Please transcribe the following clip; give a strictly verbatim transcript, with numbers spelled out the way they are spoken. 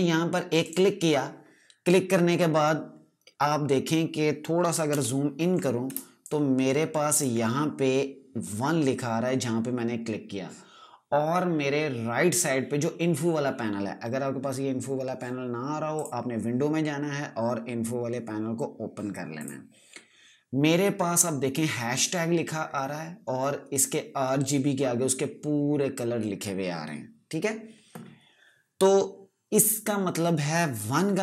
यहाँ पर एक क्लिक किया, क्लिक करने के बाद आप देखें कि थोड़ा सा अगर जूम इन करूँ तो मेरे पास यहाँ पे वन लिखा आ रहा है जहाँ पे मैंने क्लिक किया, और मेरे राइट साइड पे जो इन्फो वाला पैनल है, अगर आपके पास ये इन्फो वाला पैनल ना आ रहा हो, आपने विंडो में जाना है और इन्फो वाले पैनल को ओपन कर लेना है। मेरे पास आप देखें हैश टैग लिखा आ रहा है और इसके आर जी बी के आगे उसके पूरे कलर लिखे हुए आ रहे हैं। ठीक है, तो इसका मतलब है वन का